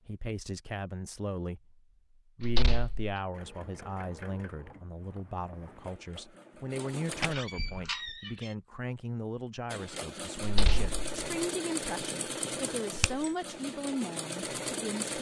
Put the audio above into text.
He paced his cabin slowly, reading out the hours while his eyes lingered on the little bottle of cultures. When they were near turnover point, he began cranking the little gyroscope to swing the ship. Strange impression that there is so much evil in man.